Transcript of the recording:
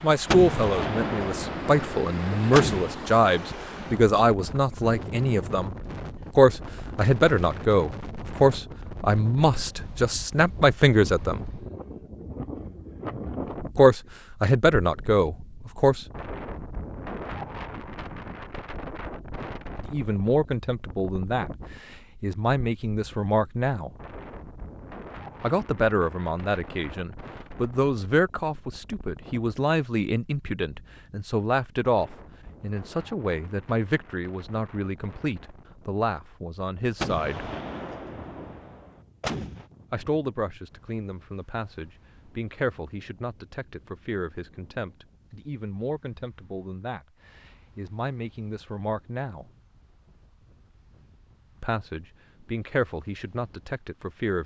My schoolfellows met me with spiteful and merciless gibes, because I was not like any of them. Of course, I had better not go. Of course, I must just snap my fingers at them. Of course, I had better not go. Of course, even more contemptible than that is my making this remark now. I got the better of him on that occasion, but though Zverkov was stupid, he was lively and impudent, and so laughed it off, and in such a way that my victory was not really complete. The laugh was on his side. I stole the brushes to clean them from the passage, being careful he should not detect it for fear of his contempt, and even more contemptible than that is my making this remark now. Passage, being careful he should not detect it for fear of